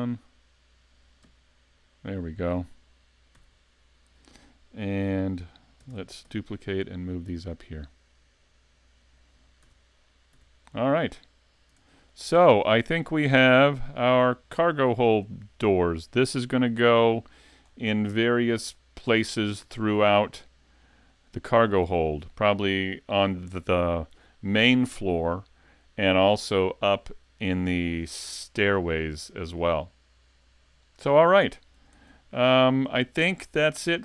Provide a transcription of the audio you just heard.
There we go. And let's duplicate and move these up here. All right. So I think we have our cargo hold doors. This is going to go in various places throughout the cargo hold, probably on the main floor and also up in the stairways as well. So all right, I think that's it